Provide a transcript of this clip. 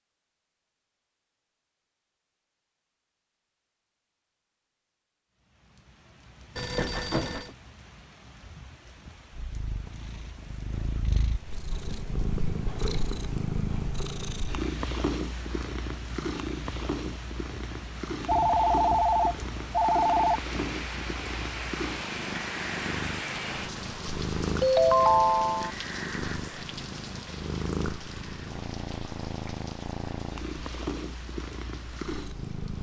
(no speech)